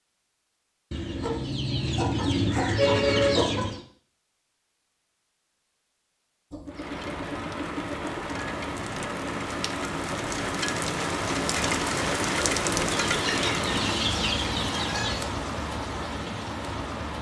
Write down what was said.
(no speech)